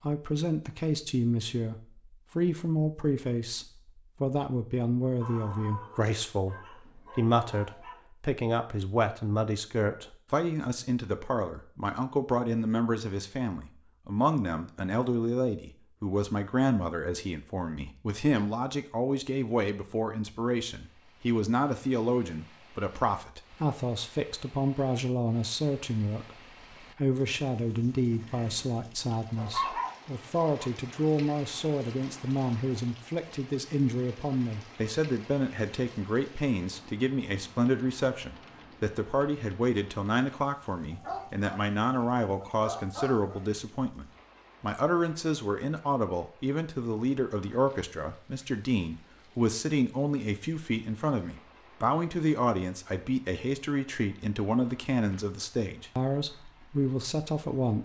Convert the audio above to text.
I present the case to you, monsieur, free from all preface, for that would be unworthy of you." "Graceful!" he muttered, picking up his wet and muddy skirt. Inviting us into the parlor, my uncle brought in the members of his family, among them an elderly lady, who was my grandmother, as he informed me. With him logic always gave way before inspiration. He was not a theologian, but a prophet. Athos fixed upon Bragelonne a searching look, overshadowed indeed by a slight sadness. "Authority to draw my sword against the man who has inflicted this injury upon me." They said that Bennett had taken great pains to give me a splendid reception, that the party had waited till 9 o'clock for me, and that my non-arrival caused considerable disappointment. My utterances were inaudible even to the leader of the orchestra, Mr. Dean, who was sitting only a few feet in front of me. Bowing to the audience, I beat a hasty retreat into one of the cannons of the stage. "Ours, we will set off at once.